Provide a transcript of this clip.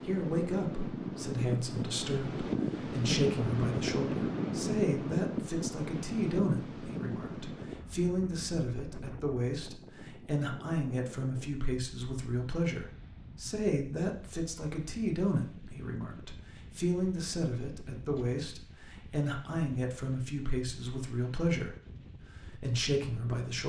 "Here, wake up," said Hansel, disturbed, and shaking her by the shoulder. "Say, that fits like a T, don't it?" he remarked, feeling the set of it at the waist and eyeing it from a few paces with real pleasure. "Say, that fits like a T, don't it?" he remarked, feeling the set of it at the waist and eyeing it from a few paces with real pleasure, and shaking her by the shoulder.